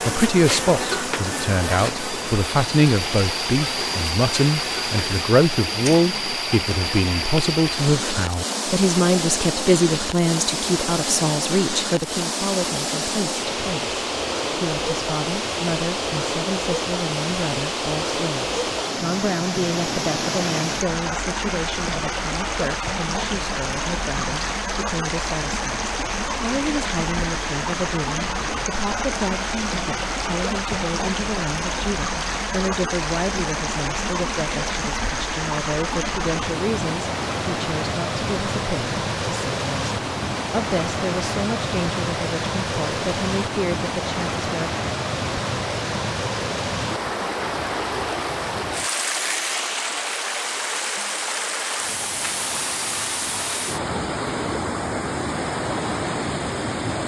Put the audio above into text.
A prettier spot, as it turned out, for the fattening of both beef and mutton, and for the growth of wool, it would have been impossible to have found. But his mind was kept busy with plans to keep out of Saul's reach, for the king followed him from place to place. He left his father, mother, and 7 sisters and 1 brother, all slaves. John Brown, being at the beck of a man filling the situation of a common clerk in the shoe store of McBrandon, became dissatisfied. While he was hiding in the cave of Adullam, the prophet God came to him, telling him to go into the land of Judah. When he differed widely with his master with reference to this question, although, for prudential reasons, he chose not to give his opinion to say yes. Of this, there was so much danger with the Richmond court that Henry feared that the chances were